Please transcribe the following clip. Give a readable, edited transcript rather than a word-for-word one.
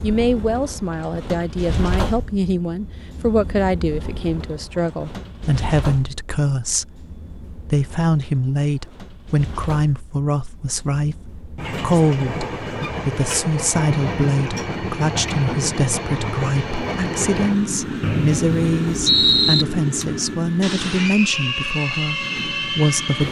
You may well smile at the idea of my helping anyone, for what could I do if it came to a struggle? And heaven did curse. They found him laid, when crime for wrath was rife, cold, with a suicidal blade clutched in his desperate gripe. Accidents, miseries, and offences were never to be mentioned before her. Was of a